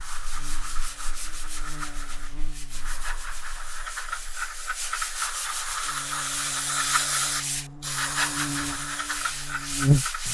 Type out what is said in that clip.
(no speech)